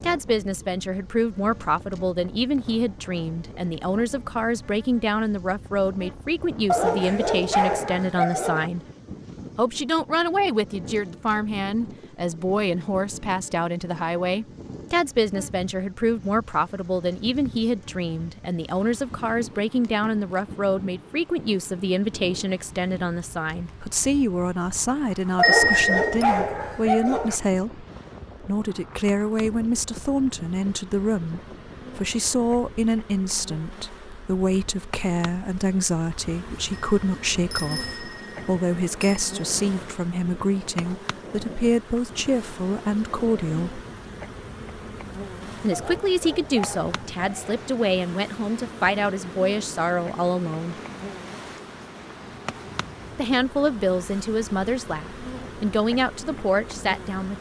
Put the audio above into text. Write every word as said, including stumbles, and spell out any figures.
Dad's business venture had proved more profitable than even he had dreamed, and the owners of cars breaking down on the rough road made frequent use of the invitation extended on the sign. "Hope she don't run away with you," jeered the farmhand, as boy and horse passed out into the highway. Dad's business venture had proved more profitable than even he had dreamed, and the owners of cars breaking down on the rough road made frequent use of the invitation extended on the sign. "Could see you were on our side in our discussion at dinner, were you not, Miss Hale?" Nor did it clear away when Mister Thornton entered the room, for she saw in an instant the weight of care and anxiety which he could not shake off, although his guest received from him a greeting that appeared both cheerful and cordial. And as quickly as he could do so, Tad slipped away and went home to fight out his boyish sorrow all alone. The handful of bills into his mother's lap, and going out to the porch, sat down with